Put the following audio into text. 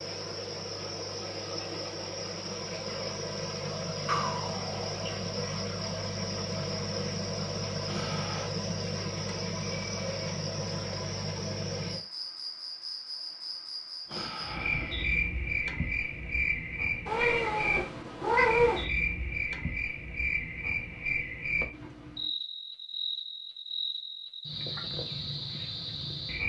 (no speech)